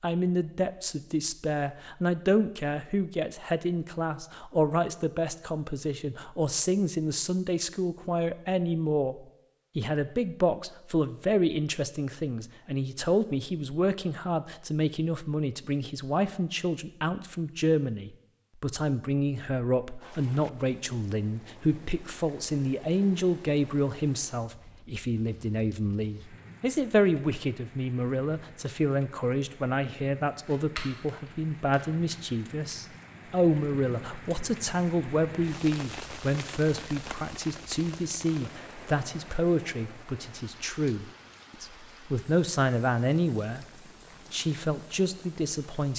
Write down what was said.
I'm in the depths of despair, and I don't care who gets head in class or writes the best composition or sings in the Sunday school choir anymore. He had a big box full of very interesting things, and he told me he was working hard to make enough money to bring his wife and children out from Germany. But I'm bringing her up, and not Rachel Lynde, who'd pick faults in the angel Gabriel himself if he lived in Avonlea. Is it very wicked of me, Marilla, to feel encouraged when I hear that other people have been bad and mischievous? Oh, Marilla, what a tangled web we weave when first we practice to deceive. That is poetry, but it is true. With no sign of Anne anywhere, she felt justly disappointed